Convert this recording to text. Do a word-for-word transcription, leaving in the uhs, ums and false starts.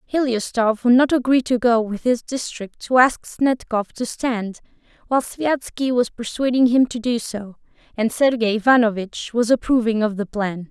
Heliostov would not agree to go with his district to ask Snetkov to stand, while Sviatsky was persuading him to do so, and Sergei Ivanovich was approving of the plan.